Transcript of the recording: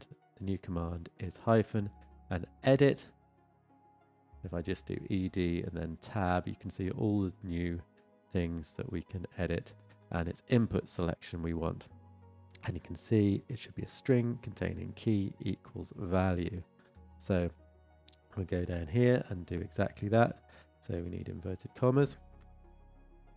the new command is hyphen and edit. If I just do ed and then tab, you can see all the new things that we can edit, and it's input selection we want. And you can see it should be a string containing key equals value. So we'll go down here and do exactly that. So we need inverted commas.